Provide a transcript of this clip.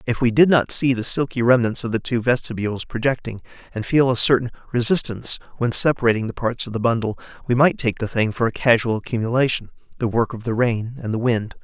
If we did not see the silky remnants of the two vestibules projecting and feel a certain resistance when separating the parts of the bundle, we might take the thing for a casual accumulation, the work of the rain and the wind.